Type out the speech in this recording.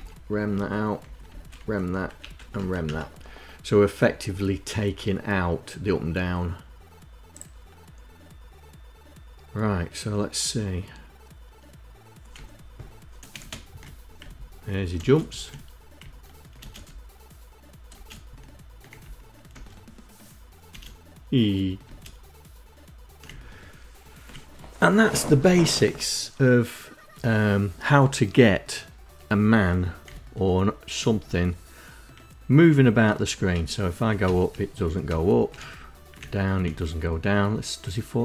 Rem that out, rem that, and rem that. So we're effectively taking out the up and down. Right, so let's see. There's your jumps. E. And that's the basics of how to get a man or something moving about the screen. So if I go up, it doesn't go up, down, it doesn't go down. Does he fall?